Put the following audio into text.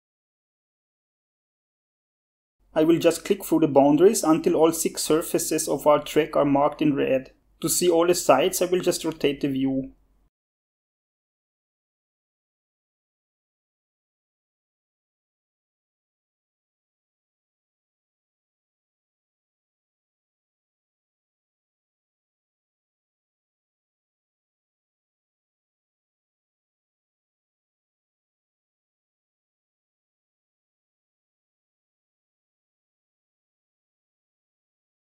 I will just click through the boundaries until all 6 surfaces of our track are marked in red. To see all the sides, I will just rotate the view.